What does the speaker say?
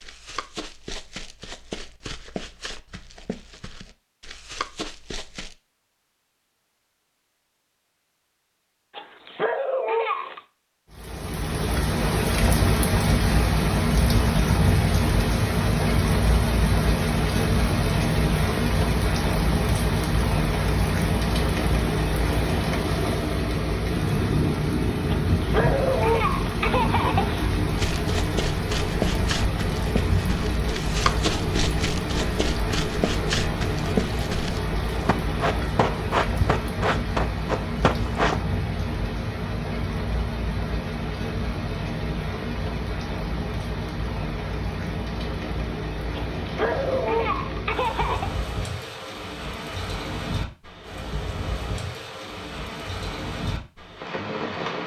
(no speech)